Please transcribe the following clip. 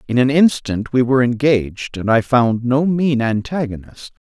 In an instant we were engaged, and I found no mean antagonist.